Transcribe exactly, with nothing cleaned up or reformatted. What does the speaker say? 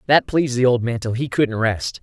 That pleased the old man till he couldn't rest.